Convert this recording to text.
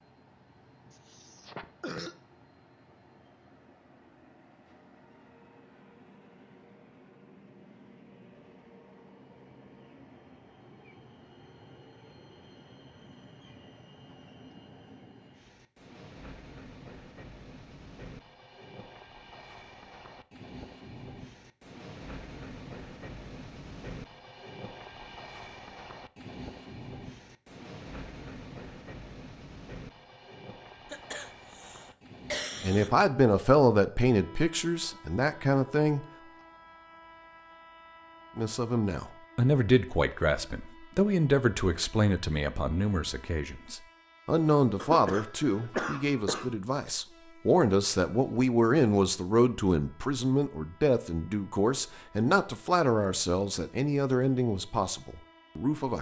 And if I'd been a fellow that painted pictures and that kind of thing, miss of him now. I never did quite grasp him, though he endeavored to explain it to me upon numerous occasions. Unknown to Father, too, he gave us good advice. Warned us that what we were in was the road to imprisonment or death in due course, and not to flatter ourselves that any other ending was possible. Roof of